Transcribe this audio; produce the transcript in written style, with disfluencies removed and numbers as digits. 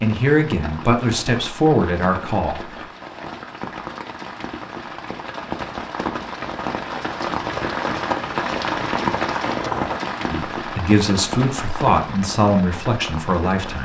And here again, Butler steps forward at our call. And gives us food for thought and solemn reflection for a lifetime.